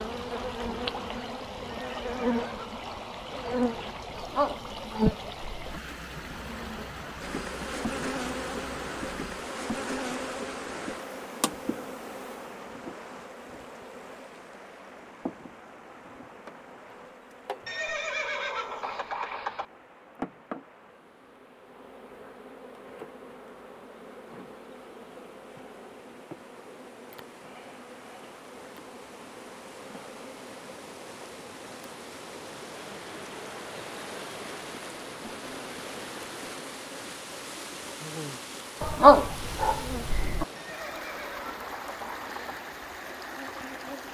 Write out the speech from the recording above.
Oh.